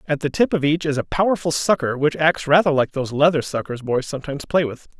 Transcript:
At the tip of each is a powerful sucker which acts rather like those leather suckers boys sometimes play with.